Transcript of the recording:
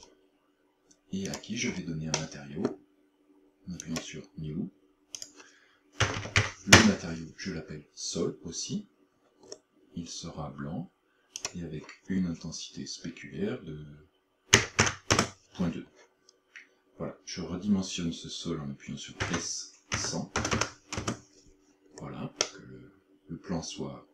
et à qui je vais donner un matériau, en appuyant sur New. Le matériau, je l'appelle Sol aussi, il sera blanc, et avec une intensité spéculaire de 0.2. Voilà, je redimensionne ce sol en appuyant sur S100. Voilà, pour que le plan soit